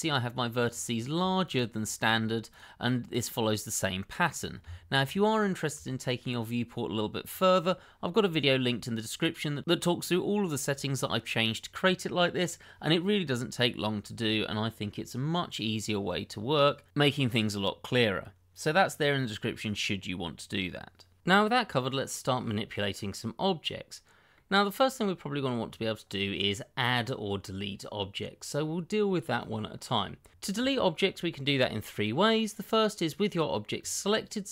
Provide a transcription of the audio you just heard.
See, I have my vertices larger than standard, and this follows the same pattern. Now, if you are interested in taking your viewport a little bit further, I've got a video linked in the description that talks through all of the settings that I've changed to create it like this, and it really doesn't take long to do, and I think it's a much easier way to work, making things a lot clearer. So that's there in the description should you want to do that. Now, with that covered, let's start manipulating some objects. Now, the first thing we're probably going to want to be able to do is add or delete objects, so we'll deal with that one at a time. To delete objects, we can do that in 3 ways. The first is with your objects selected,